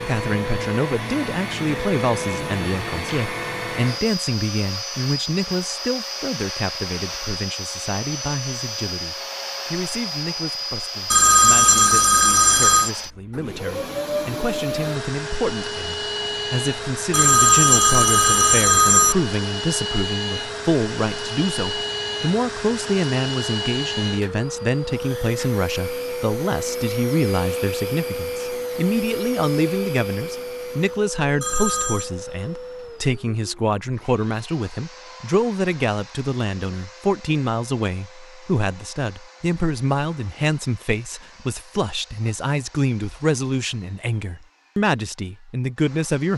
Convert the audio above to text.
Catherine Petronova did actually play valses and the Concierge, and dancing began, in which Nicholas still further captivated provincial society by his agility. He received Nicholas Brusky, imagining this to be characteristically military, and questioned him with an important air, as if considering the general progress of affairs and approving and disapproving with full right to do so. The more closely a man was engaged in the events then taking place in Russia, the less did he realize their significance. Immediately on leaving the governor's, Nicholas hired post horses and, taking his squadron quartermaster with him, drove at a gallop to the landowner 14 miles away, who had the stud. The emperor's mild and handsome face was flushed and his eyes gleamed with resolution and anger. Your Majesty, in the goodness of your